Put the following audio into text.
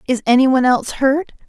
Is anyone else hurt?